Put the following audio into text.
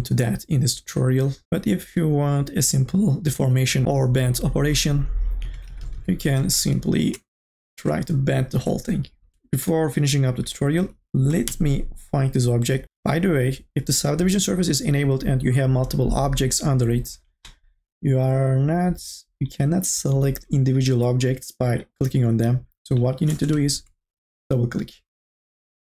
to that in this tutorial. But if you want a simple deformation or bend operation, you can simply try to bend the whole thing. Before finishing up the tutorial, let me find this object. By the way, if the subdivision surface is enabled and you have multiple objects under it, you cannot select individual objects by clicking on them. So what you need to do is double click.